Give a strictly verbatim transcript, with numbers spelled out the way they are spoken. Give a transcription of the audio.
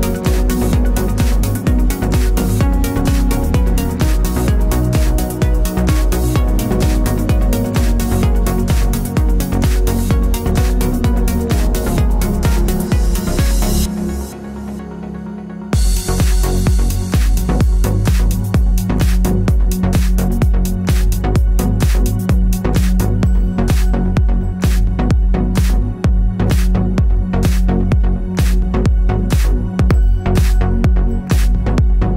(no speech)